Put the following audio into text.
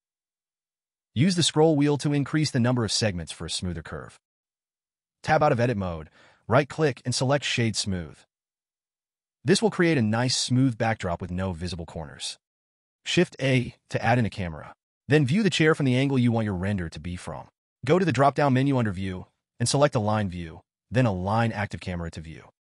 Use the scroll wheel to increase the number of segments for a smoother curve. Tab out of edit mode, right-click and select Shade Smooth. This will create a nice smooth backdrop with no visible corners. Shift-A to add in a camera. Then view the chair from the angle you want your render to be from. Go to the drop-down menu under View and select Align View, then Align Active Camera to View.